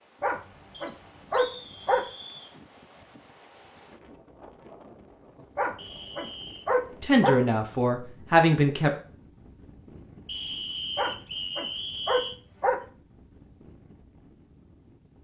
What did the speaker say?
Tender enough for having been kept.